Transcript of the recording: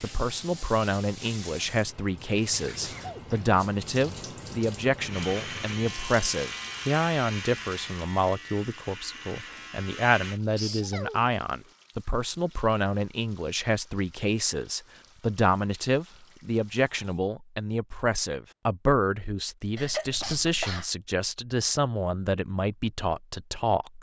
The personal pronoun in English has three cases: the dominative, the objectionable, and the oppressive. The ion differs from the molecule, the corpuscle, and the atom in that it is an ion. The personal pronoun in English has three cases: the dominative, the objectionable, and the oppressive. A bird whose thievish disposition suggested to someone that it might be taught to talk.